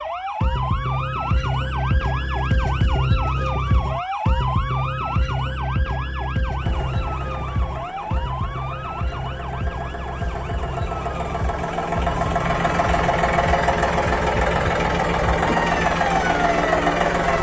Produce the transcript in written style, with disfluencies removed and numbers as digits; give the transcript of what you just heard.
(no speech)